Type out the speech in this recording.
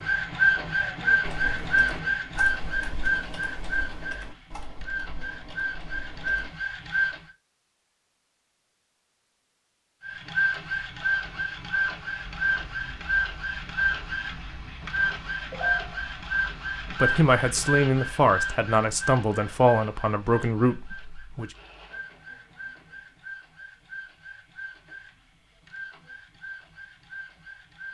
But him I had slain in the forest had not I stumbled and fallen upon a broken root, which...